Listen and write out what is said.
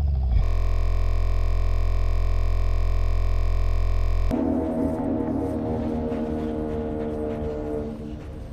(no speech)